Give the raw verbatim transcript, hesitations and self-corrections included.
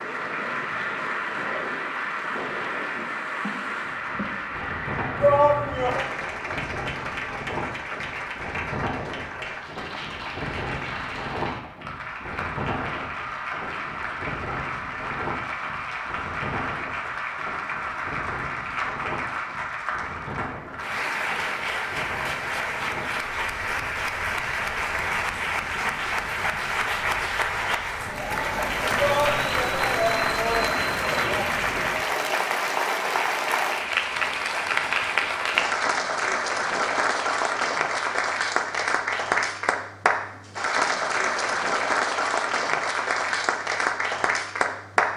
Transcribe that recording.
(no speech)